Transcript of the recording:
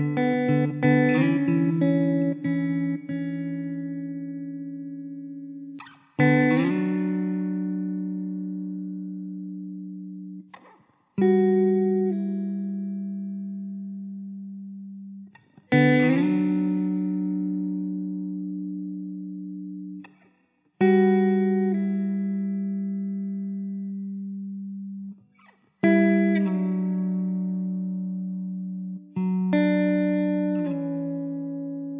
(no speech)